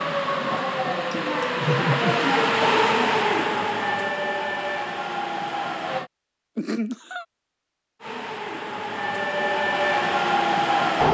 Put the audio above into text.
(no speech)